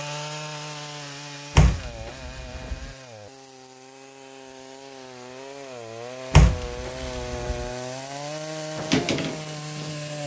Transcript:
(no speech)